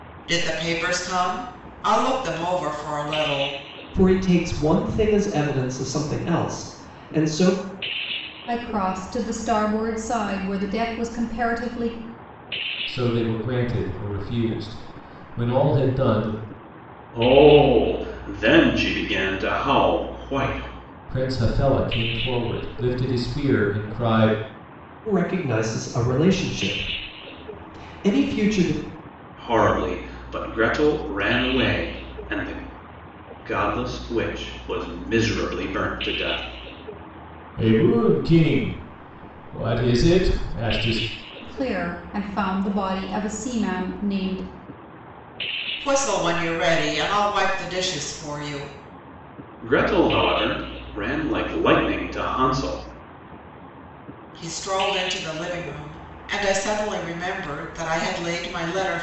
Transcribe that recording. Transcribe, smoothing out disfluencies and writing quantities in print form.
Did the papers come? I'll look them over for a little. For it takes one thing as evidence of something else, and so... I crossed to the starboard side where the deck was comparatively... So they were granted or refused. When all had done... Oh, then she began to howl quite. Prince Hafela came forward, lifted his spear, and cried, recognizes a relationship. Any future... Horribly, but Gretel ran away, and the godless witch was miserably burnt to death. A rude king. What is it? Asked his... Clear, and found the body of a seaman named... Whistle when you're ready, and I'll wipe the dishes for you. Gretel, however, ran like lightning to Hansel. He strolled into the living room, and I suddenly remembered that I had laid my letter